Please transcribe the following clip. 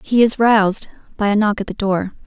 He is roused by a knock at the door.